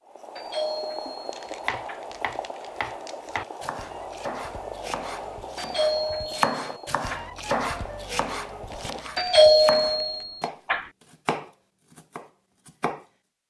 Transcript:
(no speech)